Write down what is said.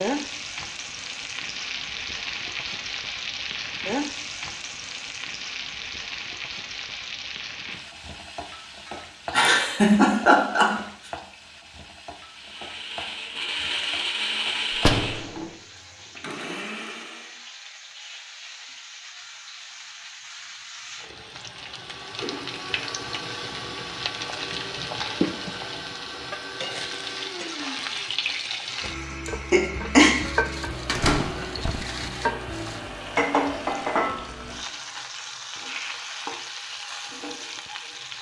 (no speech)